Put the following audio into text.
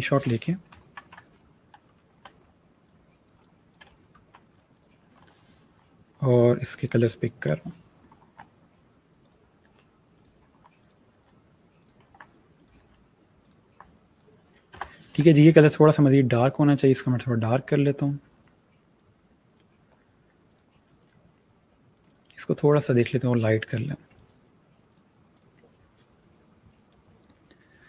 Shot लेके और इसके कलर्स पिक कर रहा हूँ। ठीक है जी, ये कलर थोड़ा सा मज़ीद डार्क होना चाहिए, इसको मैं थोड़ा डार्क कर लेता हूँ। इसको थोड़ा सा देख लेता हूँ, लाइट कर लें।